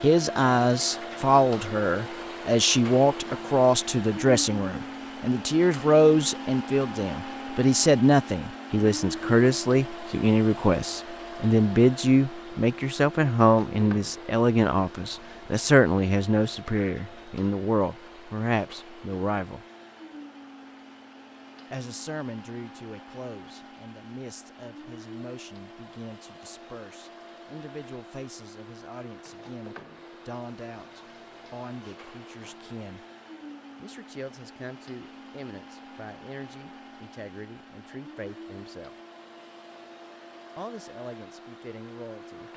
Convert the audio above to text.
His eyes followed her as she walked across to the dressing room, and the tears rose and filled them. But he said nothing. He listens courteously to any requests, and then bids you make yourself at home in this elegant office that certainly has no superior in the world, perhaps no rival. As the sermon drew to a close, and the mist of his emotion began to disperse, individual faces of his audience again dawned out on the preacher's ken. Mr. Childs has come to eminence by energy, integrity, and true faith in himself. All this elegance befitting royalty,